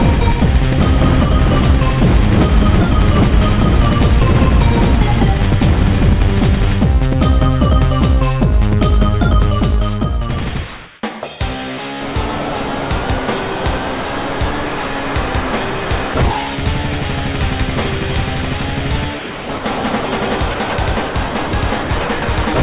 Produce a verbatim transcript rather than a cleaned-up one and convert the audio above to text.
(no speech)